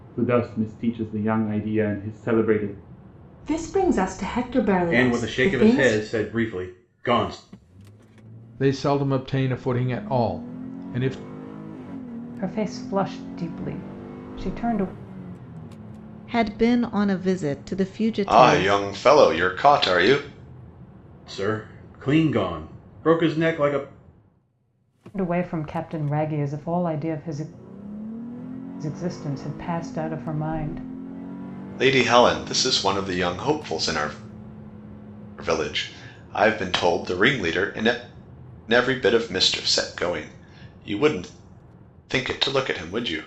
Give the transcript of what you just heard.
who thus misteaches the young idea in his celebrated... This brings us to Hector Berlioz. And with a shake of his head said briefly, "Gone." They seldom obtain a footing at all, and if... Her face flushed deeply. She turned away. Had been on a visit to the fugitive... Ah, young fellow, you're caught, are you? Sir, clean gone. Broke his neck like a... Away from Captain Wragge as if all idea of his existence had passed out of her mind. Lady Helen, this is one of the young hopefuls in our village. I've been told the ringleader in every bit of mischief set going. You wouldn't think it to look at him, would you?